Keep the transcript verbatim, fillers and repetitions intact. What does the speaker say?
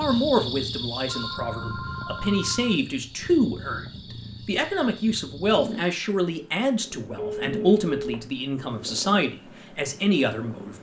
Far more of wisdom lies in the proverb, a penny saved is two earned. The economic use of wealth as surely adds to wealth and ultimately to the income of society as any other mode of